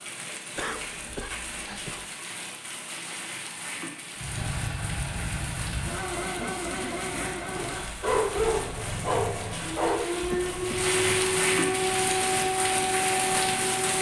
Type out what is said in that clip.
(no speech)